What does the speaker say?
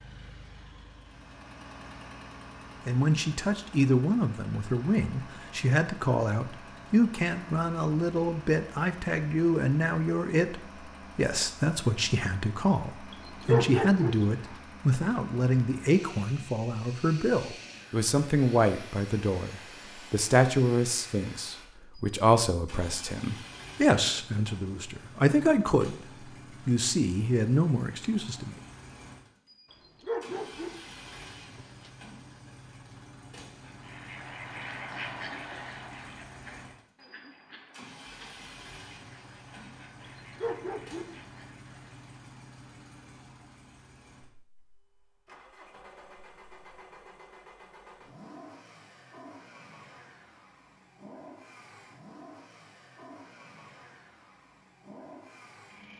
And when she touched either one of them with her wing, she had to call out, "You can't run a little bit. I've tagged you and now you're it." Yes, that's what she had to call. And she had to do it without letting the acorn fall out of her bill. It was something white by the door, the statue of a sphinx, which also oppressed him. "Yes," answered the rooster. "I think I could." You see, he had no more excuses to make.